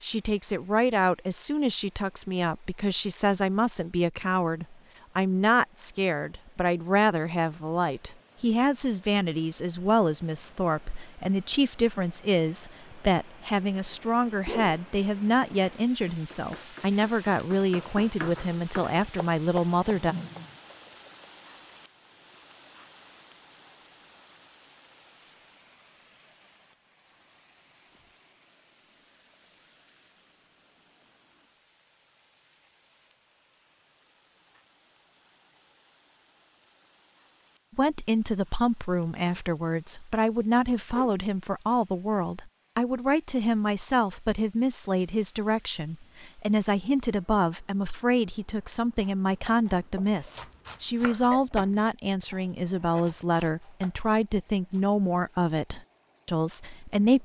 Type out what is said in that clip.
She takes it right out as soon as she tucks me up because she says I mustn't be a coward. I'm not scared, but I'd rather have the light." He has his vanities as well as Miss Thorpe, and the chief difference is that, having a stronger head, they have not yet injured himself. I never got really acquainted with him until after my little mother died. Went into the pump room afterwards, but I would not have followed him for all the world. I would write to him myself, but have mislaid his direction, and as I hinted above, am afraid he took something in my conduct amiss. She resolved on not answering Isabella's letter, and tried to think no more of it, and they